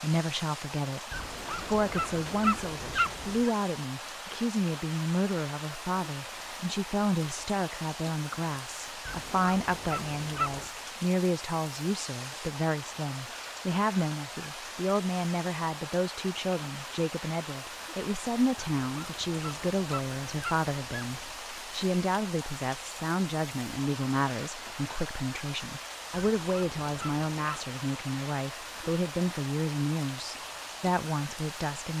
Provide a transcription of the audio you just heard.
I never shall forget it. Before I could say one syllable, she flew out at me, accusing me of being the murderer of her father, and she fell into hysterics out there on the grass. A fine, upright man he was, nearly as tall as you, sir, but very slim. We have no nephew. The old man never had but those 2 children, Jacob and Edward. It was said in the town that she was as good a lawyer as her father had been. She undoubtedly possessed sound judgment in legal matters and quick penetration. I would have waited till I was my own master to make her my wife, but it had been for years and years. That once was at dusk in